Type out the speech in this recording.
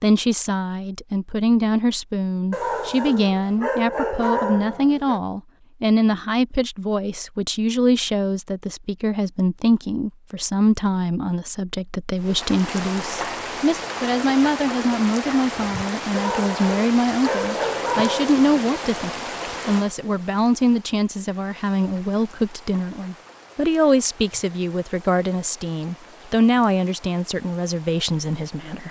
Then she sighed, and putting down her spoon, she began, apropos of nothing at all, and in the high-pitched voice which usually shows that the speaker has been thinking for some time on the subject that they wish to introduce. But as my mother has not murdered my father and afterwards married my uncle, I shouldn't know what to think, unless it were balancing the chances of our having a well-cooked dinner or... But he always speaks of you with regard and esteem, though now I understand certain reservations in his manner.